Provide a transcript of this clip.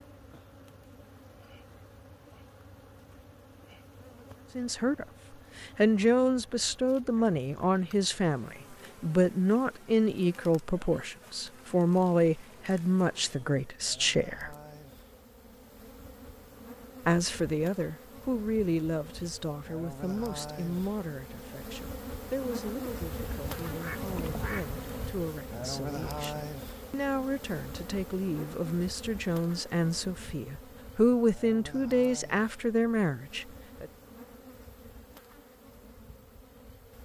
since heard of, and Jones bestowed the money on his family, but not in equal proportions, for Molly had much the greatest share. As for the other, who really loved his daughter with the most immoderate affection, there was little difficulty in calling him to a reconciliation. He now returned to take leave of Mr. Jones and Sophia, who within 2 days after their marriage